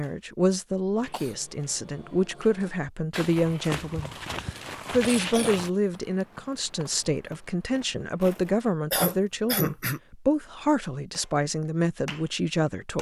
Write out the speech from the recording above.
marriage was the luckiest incident which could have happened to the young gentleman, for these brothers lived in a constant state of contention about the government of their children, both heartily despising the method which each other took.